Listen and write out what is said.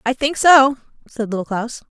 I think so, said Little Klaus.